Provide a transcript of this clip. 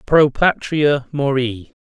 Pro Patria Mori.